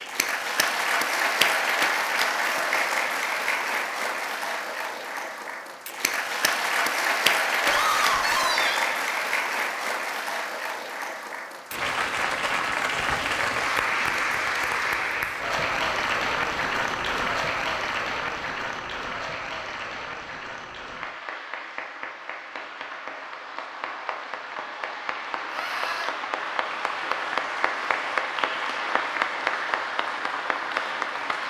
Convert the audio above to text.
(no speech)